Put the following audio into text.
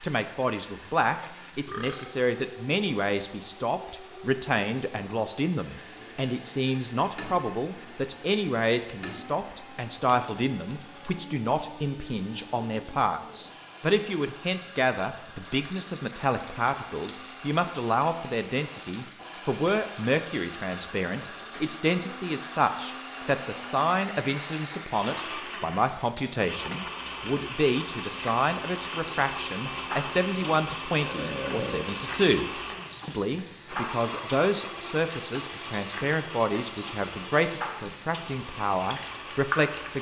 To make bodies look black, it's necessary that many rays be stopped, retained and lost in them, and it seems not probable that any rays can be stopped and stifled in them which do not impinge on their parts. But if you would hence gather the bigness of metallic particles, you must allow for their density, for were mercury transparent, its density is such that the sign of incidence upon it, by my computation, would be to the sign of its refraction as 71:20 or 7:2, simply because those surfaces of transparent bodies which have the greatest refracting power reflect the